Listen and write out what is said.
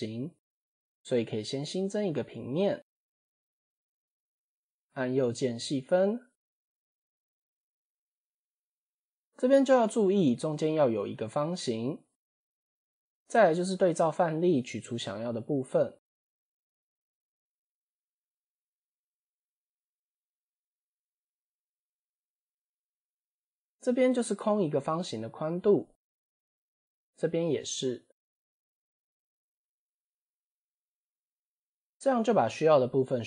行，所以可以先新增一个平面，按右键细分。这边就要注意中间要有一个方形。再来就是对照范例，取出想要的部分。这边就是空一个方形的宽度，这边也是。这样就把需要的部分